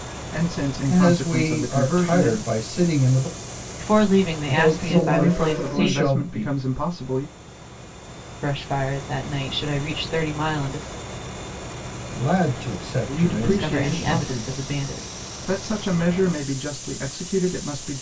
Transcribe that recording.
And as we are tired by sitting in the... Before leaving, they asked me if I would play the investment becomes impossible. Brush fire that night should I reach 30 Mile and glad to accept you discover any evidence of the bandits. That such a measure may be justly executed, it must be